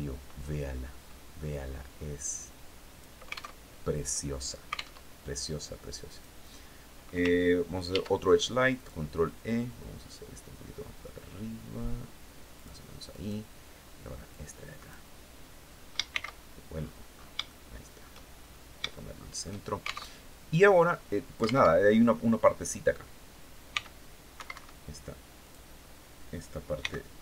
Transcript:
Véala, véala, es preciosa, preciosa, preciosa. Vamos a hacer otro Edge Light, control E, vamos a hacer este un poquito más para arriba, más o menos ahí, y ahora este de acá. Bueno, ahí está, voy a ponerlo al centro. Y ahora, pues nada, hay una partecita acá. Esta parte